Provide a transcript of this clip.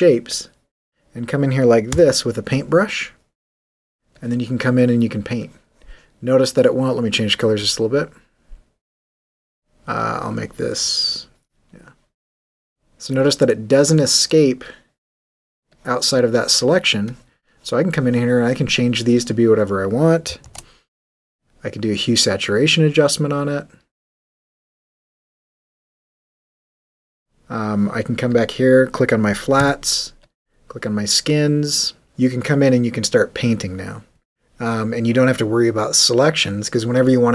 shapes and come in here like this with a paintbrush, and then you can come in and you can paint. Notice that it won't let me change colors just a little bit. I'll make this, yeah. So notice that it doesn't escape outside of that selection. So I can come in here and I can change these to be whatever I want. I can do a hue saturation adjustment on it. I can come back here, click on my flats, click on my skins. You can come in and you can start painting now. And you don't have to worry about selections, because whenever you want